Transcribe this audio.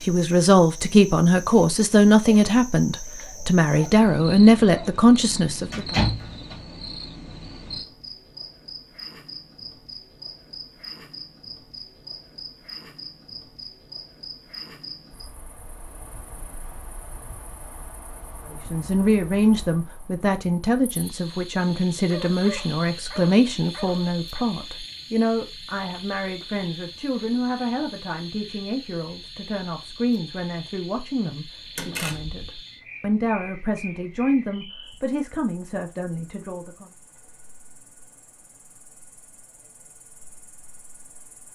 She was resolved to keep on her course as though nothing had happened, to marry Darrow and never let the consciousness of the past. And rearrange them with that intelligence of which unconsidered emotion or exclamation form no part. You know, I have married friends with children who have a hell of a time teaching 8-year-olds to turn off screens when they're through watching them, he commented, when Darrow presently joined them, but his coming served only to draw the